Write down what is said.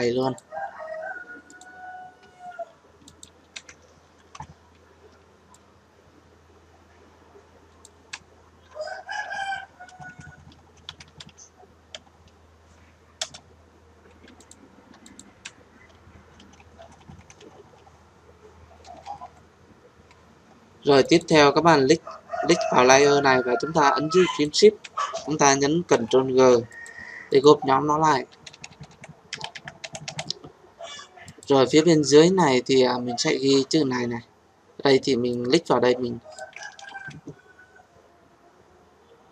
luôn. Rồi tiếp theo các bạn click vào layer này và chúng ta ấn giữ phím Shift, chúng ta nhấn Ctrl G để gộp nhóm nó lại. Rồi phía bên dưới này thì mình sẽ ghi chữ này này. Đây thì mình click vào đây, mình